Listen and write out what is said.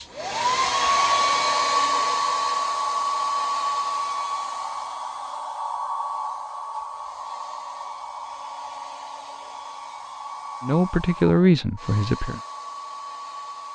No particular reason for his appearance.